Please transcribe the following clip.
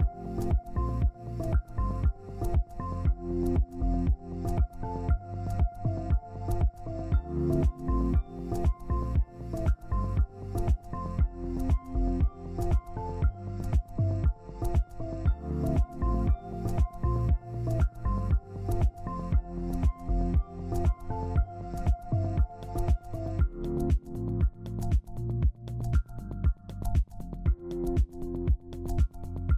(no speech)